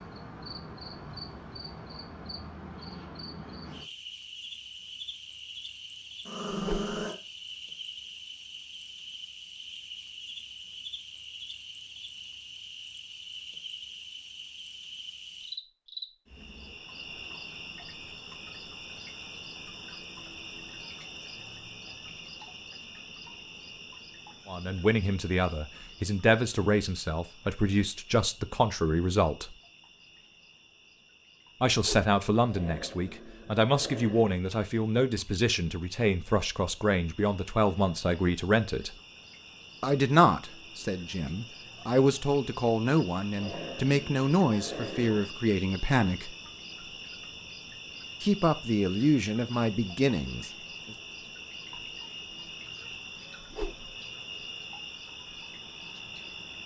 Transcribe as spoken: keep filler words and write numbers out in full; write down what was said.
one and winning him to the other, his endeavours to raise himself had produced just the contrary result. I shall set out for London next week, and I must give you warning that I feel no disposition to retain Thrushcross Grange beyond the twelve months I agree to rent it. I did not, said Jim. I was told to call no one and to make no noise for fear of creating a panic. Keep up the illusion of my beginnings.